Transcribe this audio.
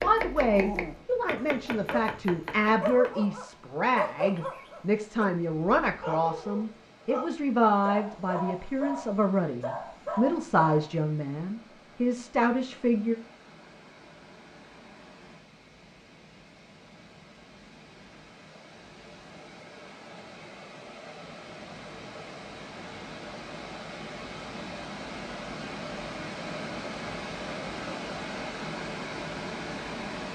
By the way, you might mention the fact to Abner E. Spragg next time you run across him. It was revived by the appearance of a ruddy, middle-sized young man, his stoutish figure